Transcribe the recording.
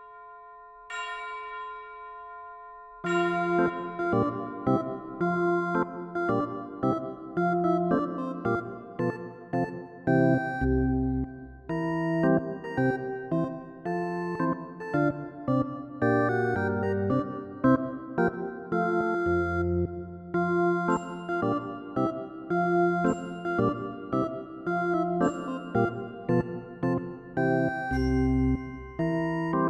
(no speech)